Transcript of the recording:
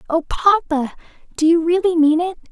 Oh, Papa, do you really mean it?